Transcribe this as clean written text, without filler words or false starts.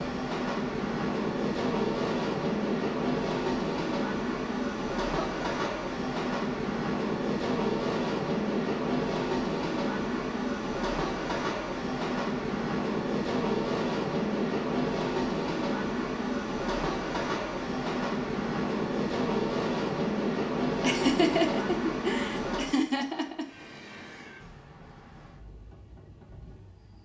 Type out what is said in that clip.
(no speech)